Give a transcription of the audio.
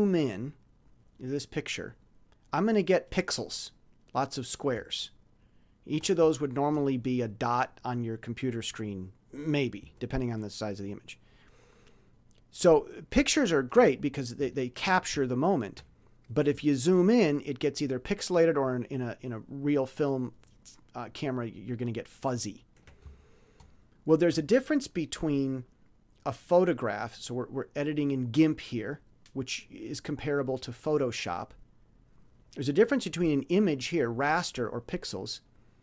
zoom in this picture, I'm going to get pixels, lots of squares. Each of those would normally be a dot on your computer screen, maybe, depending on the size of the image. So pictures are great because they capture the moment. But if you zoom in, it gets either pixelated or in a real film camera, you're going to get fuzzy. Well, there's a difference between a photograph. So we're editing in GIMP here, which is comparable to Photoshop. There's a difference between an image here, raster or pixels,